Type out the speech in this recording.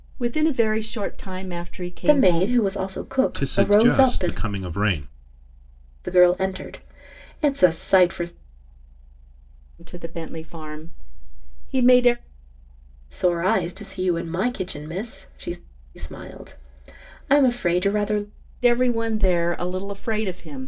Within a very short time after he came home, the maid, who was also cook, to suggest the coming of rain. The girl entered. It's a sight for to the Bentley farm. He made sore eyes to see you in my kitchen, miss. She smiled. I'm afraid you're rather everyone there a little afraid of him.